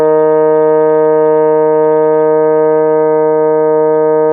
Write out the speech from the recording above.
(no speech)